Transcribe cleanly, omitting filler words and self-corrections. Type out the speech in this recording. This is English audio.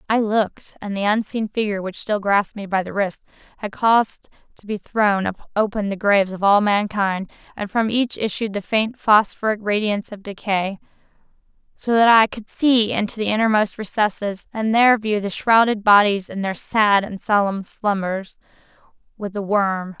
I looked, and the unseen figure which still grasped me by the wrist had caused to be thrown open the graves of all mankind, and from each issued the faint phosphoric radiance of decay, so that I could see into the innermost recesses, and there view the shrouded bodies in their sad and solemn slumbers, with the worm,